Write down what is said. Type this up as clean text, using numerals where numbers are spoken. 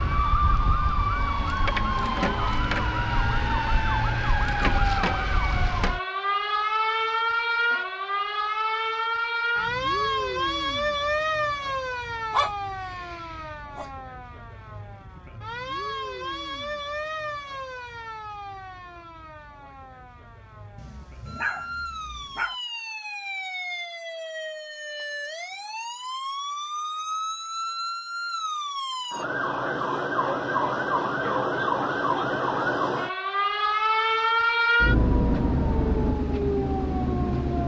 (no speech)